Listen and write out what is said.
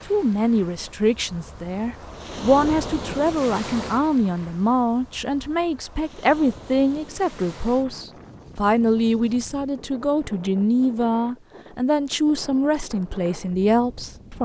Too many restrictions there. One has to travel like an army on the march and may expect everything except repose. Finally, we decided to go to Geneva and then choose some resting place in the Alps.